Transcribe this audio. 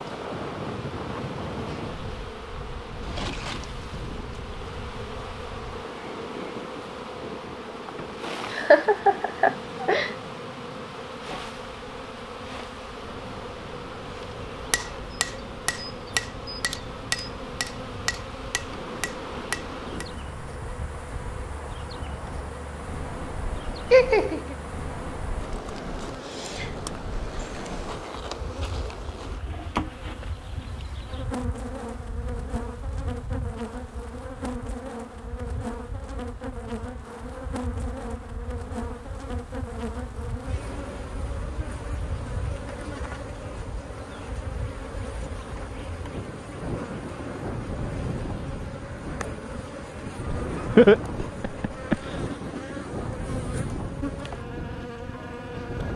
(no speech)